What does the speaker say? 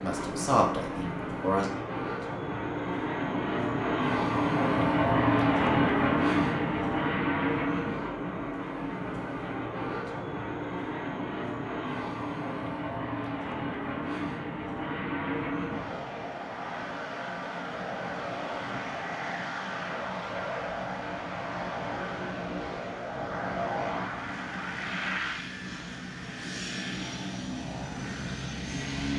must have solved, I think, for us.